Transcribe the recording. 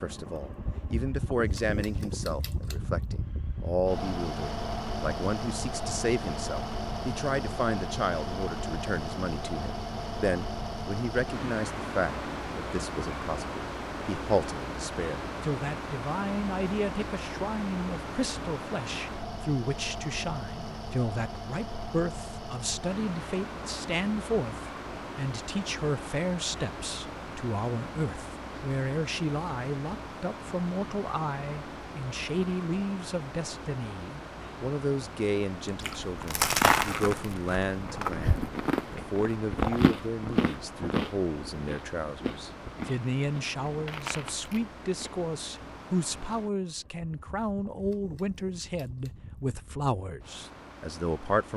First of all, even before examining himself and reflecting, all bewildered, like one who seeks to save himself, he tried to find the child in order to return his money to him. Then, when he recognized the fact that this was impossible, he halted in despair. Till that divine idea take a shrine of crystal flesh through which to shine, till that ripe birth of studied fate stand forth, and teach her fair steps to our earth, where'er she lie locked up from mortal eye in shady leaves of destiny. One of those gay and gentle children who go from land to land, affording a view of their needs through the holes in their trousers. Tinian showers of sweet discourse, whose powers can crown old winter's head with flowers. As though apart from